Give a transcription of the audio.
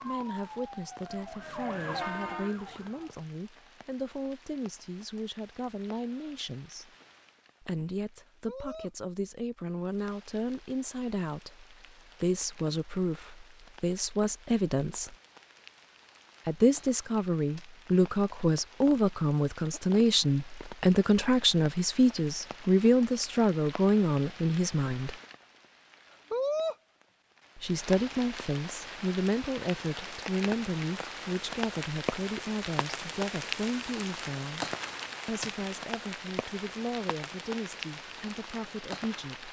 Men have witnessed the death of pharaohs who had reigned a few months only, and the fall of dynasties which had governed 9 nations. And yet the pockets of this apron were now turned inside out. This was a proof. This was evidence. At this discovery, Lecoq was overcome with consternation, and the contraction of his features revealed the struggle going on in his mind. She studied my face with a mental effort to remember me, which gathered her pretty eyebrows together 20 in a frown, classified everything to the glory of the dynasty and the prophet of Egypt.